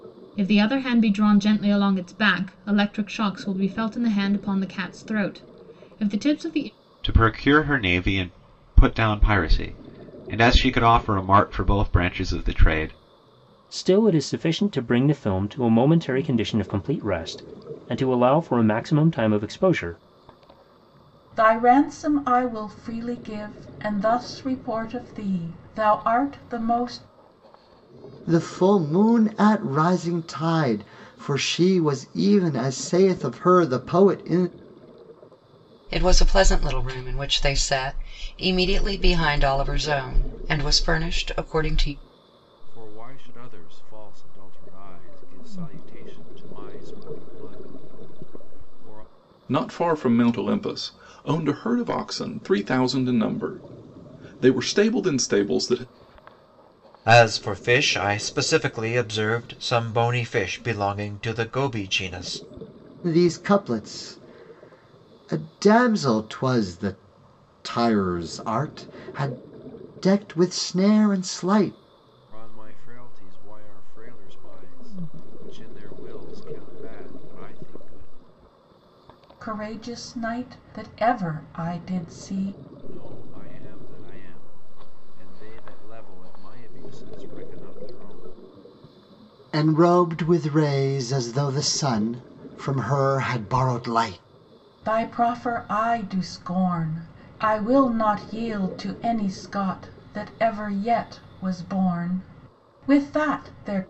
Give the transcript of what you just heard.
If the other hand be drawn gently along its back, electric shocks will be felt in the hand upon the cat's throat. If the tips of the to procure her navy and put down piracy, and as she could offer a mart for both branches of the trade. Still, it is sufficient to bring the film to a momentary condition of complete rest, and to allow for a maximum time of exposure. Thy ransom I will freely give, and thus report of thee, thou art the most. The full moon at rising tide, for she was even as saith of her the poet in. It was a pleasant little room in which they sat, immediately behind Oliver's own, and was furnished according to. For why should others' false adulterate eyes give salutation to my sporting blood? Not far from Mount Olympus, owned a herd of oxen, 3,000 in number. They were stabled in stables that. As for fish, I specifically observed some bony fish belonging to the goby genus. These couplets. A damsel 'twas the tirer's art had decked with snare and sleight. On my frailties why are frailers wise, which in their wills count bad, but I think good. Courageous knight that ever I did see. No, I am that I am, and they that level at my abuses reckon up their own. And robed with rays as though the sun from her had borrowed light. Thy proffer I do scorn. I will not yield to any Scot that ever yet was born. With that there